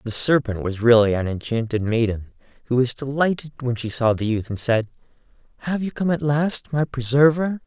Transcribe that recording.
The serpent was really an enchanted maiden, who was delighted when she saw the youth and said, "Have you come at last, my preserver?